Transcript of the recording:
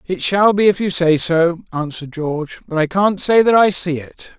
"It shall be if you say so," answered George, "but I can't say that I see it."